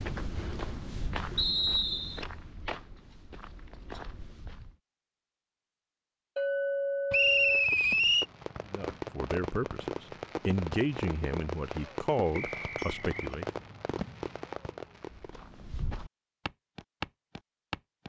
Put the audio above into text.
For their purposes, engaging him in what he called a speculation.